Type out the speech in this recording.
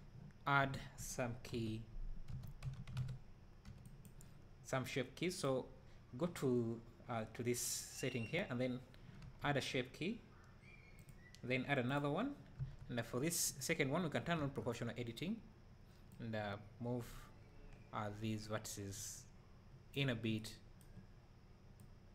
add some shape key. So go to this setting here and then add a shape key, then add another one, and for this second one we can turn on proportional editing and move these vertices in a bit